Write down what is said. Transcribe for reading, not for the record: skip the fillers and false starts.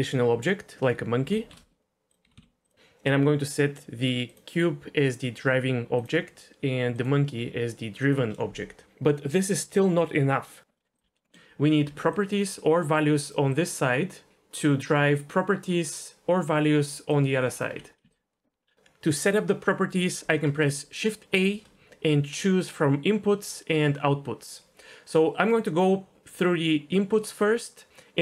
additional object like a monkey. And I'm going to set the cube as the driving object and the monkey as the driven object. But this is still not enough. We need properties or values on this side to drive properties or values on the other side. To set up the properties, I can press Shift-A and choose from inputs and outputs. So I'm going to go through the inputs first